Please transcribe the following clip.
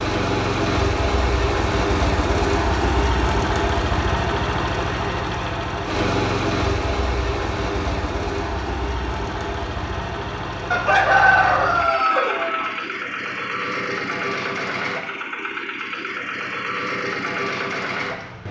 (no speech)